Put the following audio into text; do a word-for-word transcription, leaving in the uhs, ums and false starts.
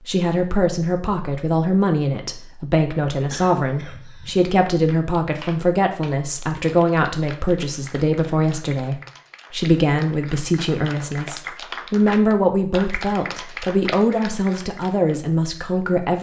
She had her purse in her pocket with all her money in it, a bank-note and a sovereign. She had kept it in her pocket from forgetfulness after going out to make purchases the day before yesterday. She began with beseeching earnestness. Remember what we both felt, that we owed ourselves to others and must conquer every